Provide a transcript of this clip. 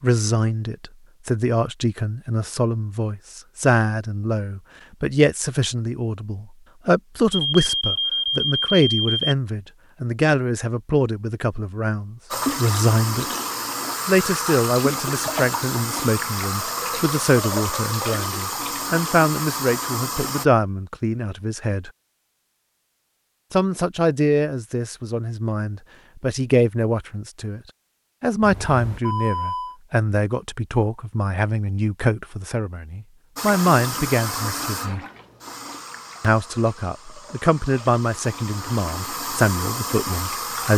"Resigned it," said the Archdeacon in a solemn voice, sad and low, but yet sufficiently audible. A sort of whisper that Macready would have envied, and the galleries have applauded with a couple of rounds. Resigned it. Later still, I went to Mr. Franklin in the smoking room with the soda water and brandy, and found that Miss Rachel had put the diamond clean out of his head. Some such idea as this was on his mind, but he gave no utterance to it. As my time drew nearer, and there got to be talk of my having a new coat for the ceremony, my mind began to misgive me. House to lock up, accompanied by my second-in-command, Samuel the footman,